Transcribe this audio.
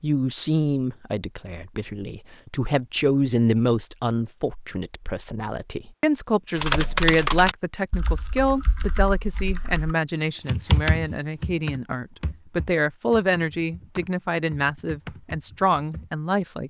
"You seem," I declared bitterly, "to have chosen the most unfortunate personality." Indian sculptors of this period lack the technical skill, the delicacy, and imagination of Sumerian and Akkadian art, but they are full of energy, dignified and massive, and strong and lifelike.